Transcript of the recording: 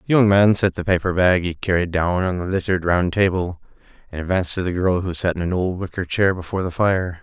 The young man set the paper bag he carried down on the littered round table, and advanced to the girl who sat in an old wicker chair before the fire.